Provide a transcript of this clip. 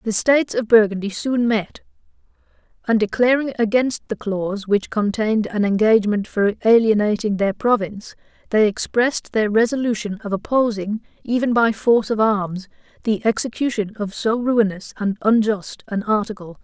The States of Burgundy soon met, and declaring against the clause which contained an engagement for alienating their province, they expressed their resolution of opposing, even by force of arms, the execution of so ruinous and unjust an article.